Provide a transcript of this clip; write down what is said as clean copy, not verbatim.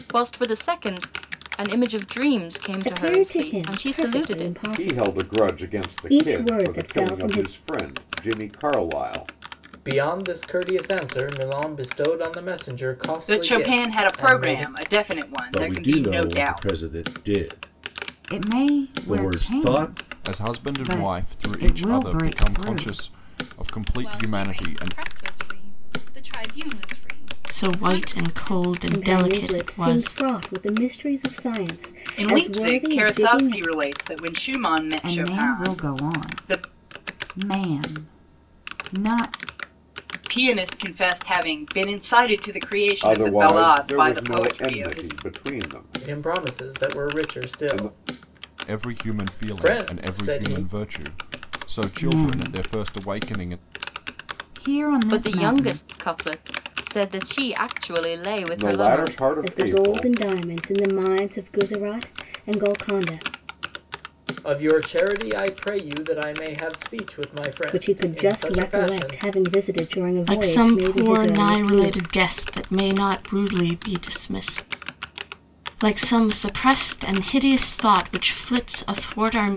whilst with a second, an image of dreams came to her in sleep, and she saluted it. He held a grudge against the kid for the killing of his friend, Jimmy Carlisle. Beyond this courteous answer, Milan bestowed on the messenger costly gifts. But Chopin had a program, a definite one. But there can be no doubt. The president did. It may the worst thought. As husband and wife, through each other, become conscious of complete humanity and the tribune was free. So white and cold and delicate it was. Fraught with the mysteries of science. In Leipzig, Karasowski relates that when Schumann met Chopin, man will go on. The man, not pianist, confessed having been incited to the creation of the ballades by the poetry of his between them. In promises that were richer still. Every human feeling and every human virtue. So children at their first awakening. Here on this but the youngest couplet said that she actually lay with her lover. As the gold and diamonds in the mines of Guzarat and Golconda. Of your charity I pray you that I may have speech with my friend. Which he could just recollect having visited during a voyage. Like some poor nigh-related guest that may not rudely be dismissed. Like some suppressed and hideous thought which flits athwart our